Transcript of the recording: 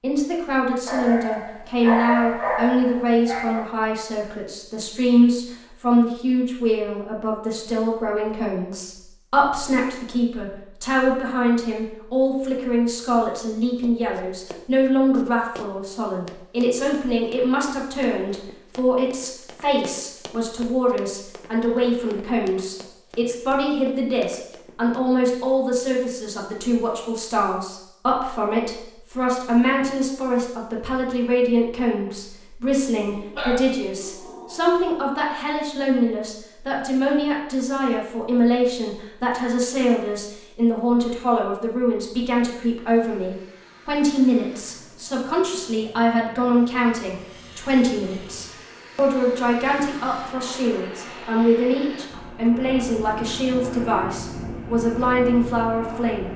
Into the crowded cylinder came now only the rays from high circlets, the streams from the huge wheel above the still growing cones. Up snapped the keeper, towered behind him, all flickering scarlets and leaping yellows, no longer wrathful or sullen. In its opening it must have turned, for its face was toward us and away from the cones. Its body hid the disk and almost all the surfaces of the two watchful stars. Up from it thrust a mountainous forest of the pallidly radiant cones, bristling, prodigious, something of that hellish loneliness, that demoniac desire for immolation that has assailed us in the haunted hollow of the ruins began to creep over me. 20 minutes. Subconsciously I had gone on counting. 20 minutes. Order of gigantic upthrust shields, and within each, emblazoned like a shield's device, was a blinding flower of flame.